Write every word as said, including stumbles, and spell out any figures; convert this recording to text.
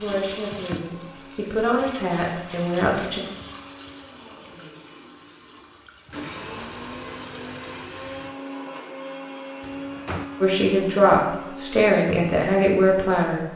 worship maybe. He put on his hat and went out to check. Where she had dropped, staring at the agate-ware platter.